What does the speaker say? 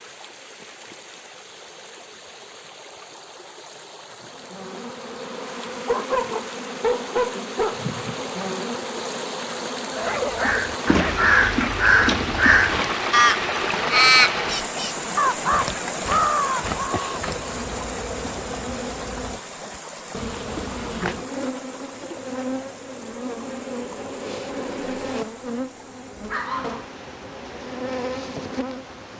(no speech)